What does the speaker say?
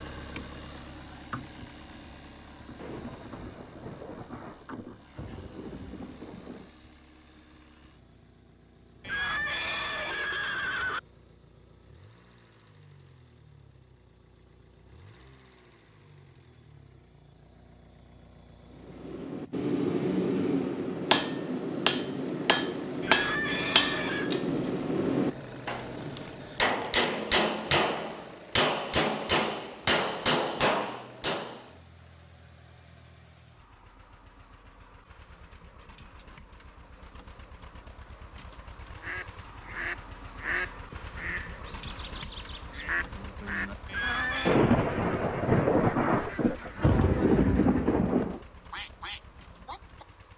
(no speech)